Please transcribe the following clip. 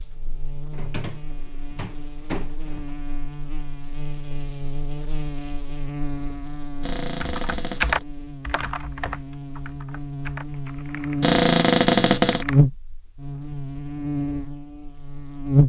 (no speech)